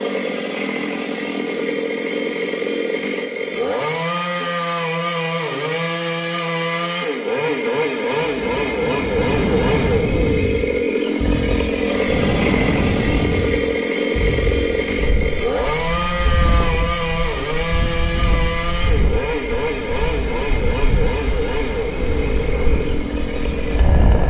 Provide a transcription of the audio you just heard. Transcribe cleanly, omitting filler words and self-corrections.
(no speech)